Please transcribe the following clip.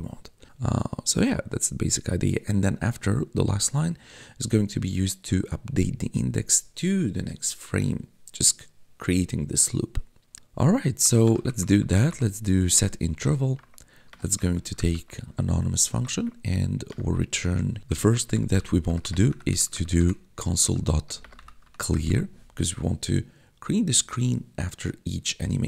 want. So yeah, that's the basic idea. And then after the last line is going to be used to update the index to the next frame, just creating this loop. All right, so let's do that. Let's do set interval. That's going to take anonymous function, and we'll return. The first thing that we want to do is to do console.clear, because we want to clean the screen after each animation.